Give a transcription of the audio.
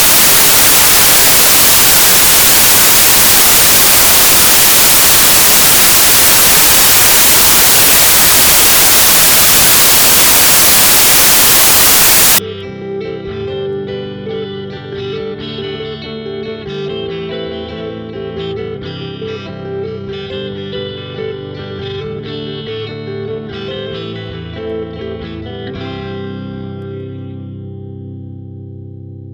(no speech)